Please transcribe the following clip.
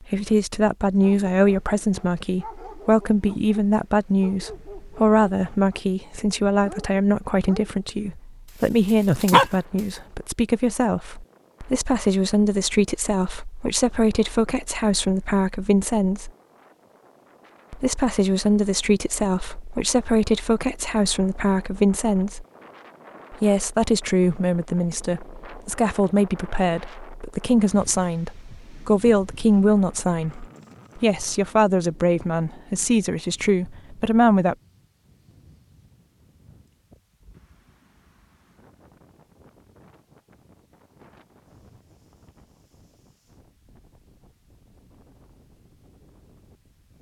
If it is to that bad news I owe your presence, Marquis, welcome be even that bad news. Or rather, Marquis, since you allow that I am not quite indifferent to you, let me hear nothing of the bad news, but speak of yourself. This passage was under the street itself, which separated Fouquet's house from the park of Vincennes. This passage was under the street itself, which separated Fouquet's house from the park of Vincennes. Yes, that is true, murmured the minister. The scaffold may be prepared, but the king has not signed. Gourville, the king will not sign. Yes, your father is a brave man, as Caesar it is true, but a man without...